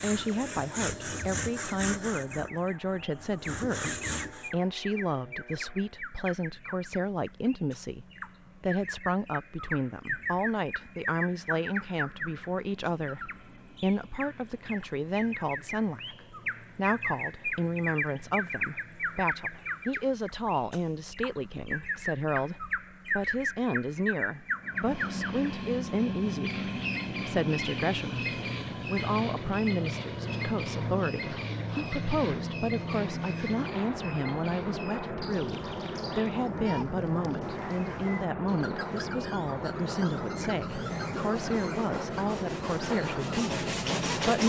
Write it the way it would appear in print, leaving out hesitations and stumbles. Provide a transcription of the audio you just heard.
and she had by heart every kind word that Lord George had said to her, and she loved the sweet, pleasant, Corsair-like intimacy that had sprung up between them. All night the armies lay encamped before each other in a part of the country then called Senlac, now called, in remembrance of them, Battle. "He is a tall and stately king," said Harold, "but his end is near." "But Squint is an easier," said Mr. Gresham, with all a prime minister's jocose authority. "He proposed, but of course I could not answer him when I was wet through." There had been but a moment, and in that moment this was all that Lucinda would say. Corsair was all that a Corsair should be, but